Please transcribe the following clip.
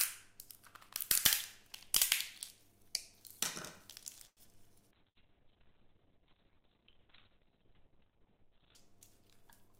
(no speech)